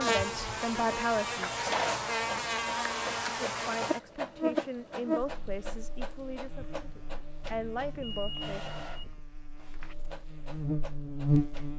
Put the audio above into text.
evidence from biopalaces. You'd find exploitation in both places equally disappointing, and life in both places.